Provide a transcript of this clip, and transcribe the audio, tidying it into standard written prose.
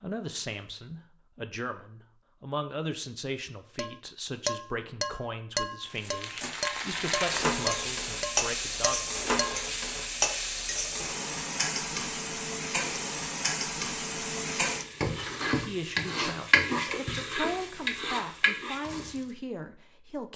Another Samson, a German, among other sensational feats, such as breaking coins with his fingers, used to flex his muscles and break a dog. He issued a challenge. If the troll comes back and finds you here, he'll